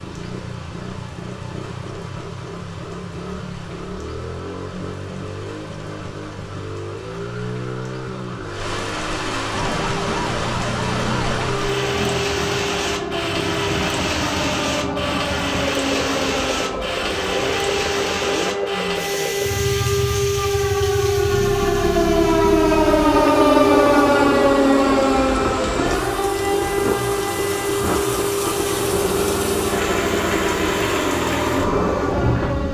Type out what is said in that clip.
(no speech)